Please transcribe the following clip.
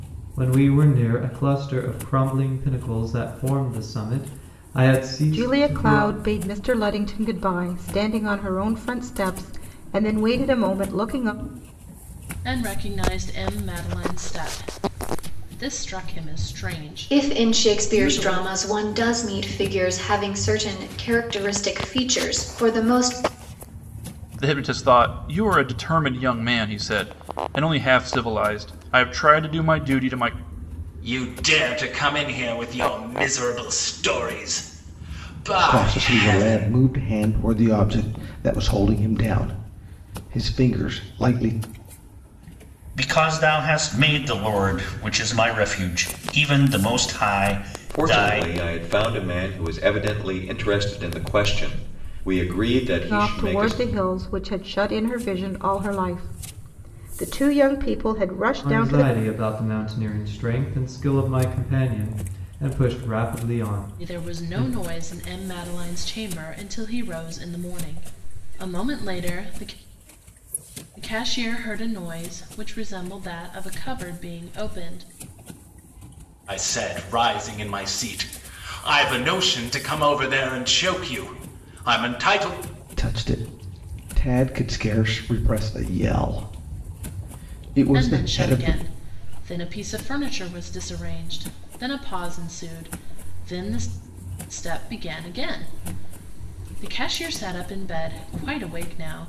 When we were near a cluster of crumbling pinnacles that formed the summit, I had ceased. Julia Cloud bade Mr. Luddington goodbye, standing on her own front steps, and then waited a moment looking up and recognized M. Madeline's step. This struck him as strange. If in Shakespeare's dramas one does meet figures having certain characteristic features, for the most... The hypnotist thought, "You are a determined young man," he said, "and only half civilized. I have tried to do my duty to my..." "You dare to come in here with your miserable stories." Cautiously, the lad moved a hand toward the object that was holding him down. His fingers lightly... "Because thou hast made the Lord, which is my refuge, even the Most High, Fortunately, I had found a man who was evidently interested in the question. We agreed that he should make us... toward the hills which had shut in her vision all her life. The two young people had rushed down to the... anxiety about the mountaineering strength and skill of my companion, and pushed rapidly on. There was no noise in M. Madeline's chamber until he rose in the morning. A moment later, the cashier heard a noise which resembled that of a cupboard being opened. I said, rising in my seat, "I've a notion to come over there and choke you. I'm entitled..." Touched it. Tad could scarce repress a yell. It was and then shut again. Then a piece of furniture was disarranged. Then a pause ensued. Then the step began again. The cashier sat up in bed, quite awake now,